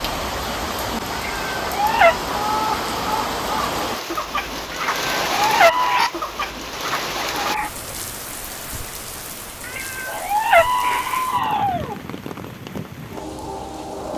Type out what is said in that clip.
(no speech)